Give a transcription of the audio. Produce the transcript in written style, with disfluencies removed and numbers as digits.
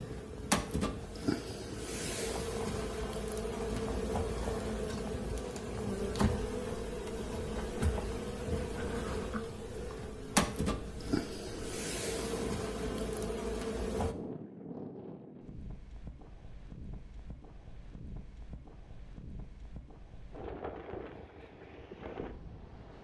(no speech)